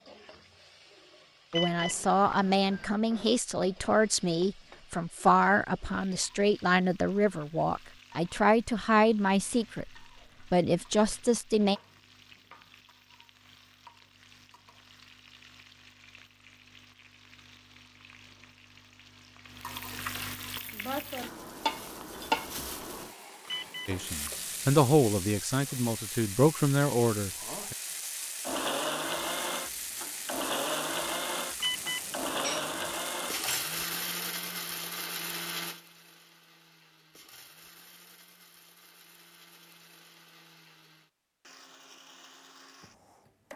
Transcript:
When I saw a man coming hastily towards me from far upon the straight line of the river walk, I tried to hide my secret, but if justice demanded, and the whole of the excited multitude broke from their order.